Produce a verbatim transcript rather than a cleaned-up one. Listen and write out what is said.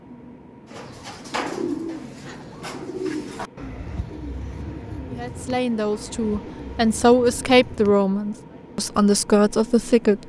He had slain those two, and so escaped the Romans on the skirts of the thicket.